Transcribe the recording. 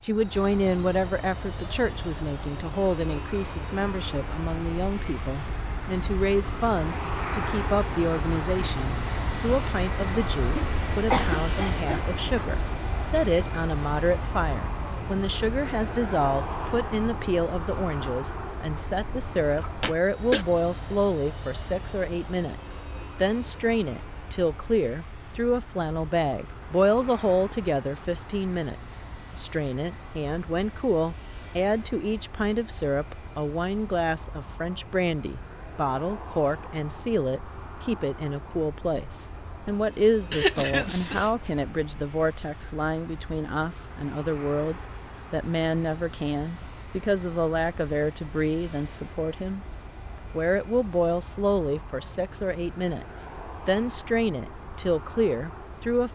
She would join in whatever effort the church was making to hold and increase its membership among the young people, and to raise funds to keep up the organization. To a pint of the juice, put 1.5 pounds of sugar. Set it on a moderate fire. When the sugar has dissolved, put in the peel of the oranges, and set the syrup where it will boil slowly for 6 or 8 minutes. Then strain it, till clear, through a flannel bag. Boil the whole together 15 minutes. Strain it, and when cool, add to each pint of syrup a wineglass of French brandy. Bottle, cork, and seal it. Keep it in a cool place. And what is the soul, and how can it bridge the vortex lying between us and other worlds that man never can, because of the lack of air to breathe and support him? Where it will boil slowly for 6 or 8 minutes. Then strain it, till clear, through a